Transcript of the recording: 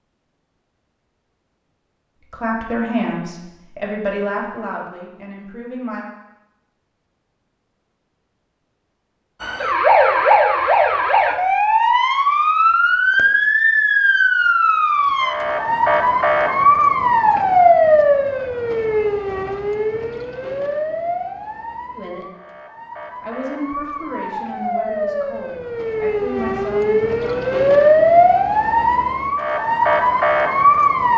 clapped their hands. Everybody laughed loudly, and improving my I was in perspiration and the weather was cold. I threw myself into the water.